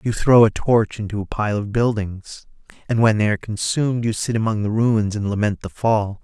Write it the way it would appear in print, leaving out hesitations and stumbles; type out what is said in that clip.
You throw a torch into a pile of buildings, and when they are consumed, you sit among the ruins and lament the fall.